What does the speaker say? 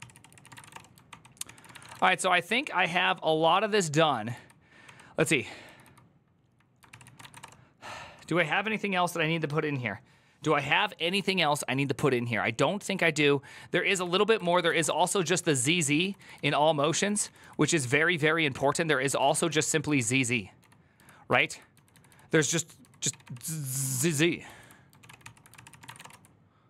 All right, so I think I have a lot of this done. Let's see. Do I have anything else that I need to put in here? Do I have anything else I need to put in here? I don't think I do. There is a little bit more. There is also just the ZZ in all motions, which is very, very important. There is also just simply ZZ, right? There's just ZZ.